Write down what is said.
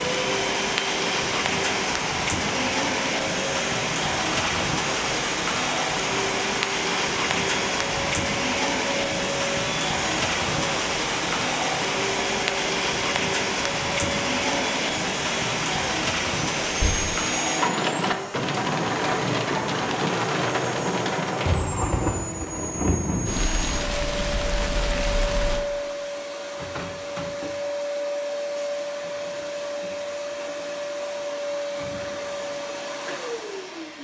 (no speech)